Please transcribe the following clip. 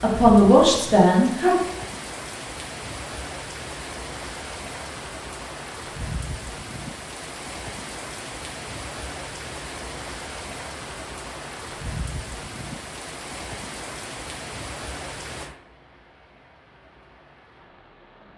Upon the washstand,